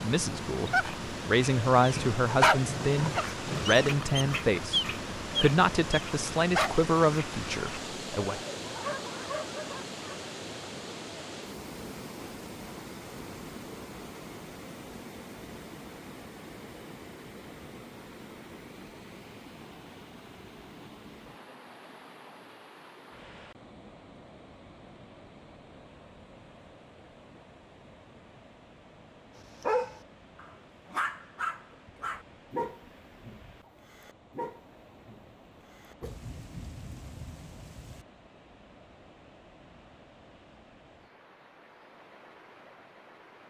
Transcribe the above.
Mrs. Gould, raising her eyes to her husband's thin, red and tanned face, could not detect the slightest quiver of a feature away.